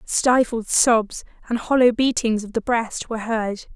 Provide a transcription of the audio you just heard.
Stifled sobs and hollow beatings of the breast were heard.